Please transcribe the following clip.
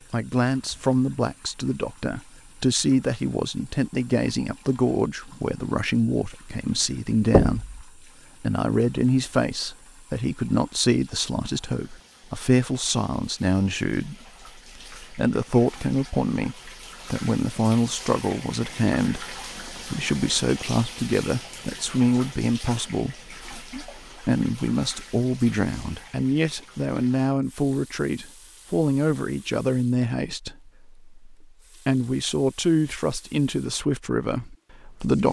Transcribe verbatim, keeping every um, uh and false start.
I glanced from the blacks to the doctor, to see that he was intently gazing up the gorge where the rushing water came seething down, and I read in his face that he could not see the slightest hope. A fearful silence now ensued, and the thought came upon me that when the final struggle was at hand, we should be so clasped together that swimming would be impossible, and we must all be drowned. And yet they were now in full retreat, falling over each other in their haste, and we saw two thrust into the swift river, for the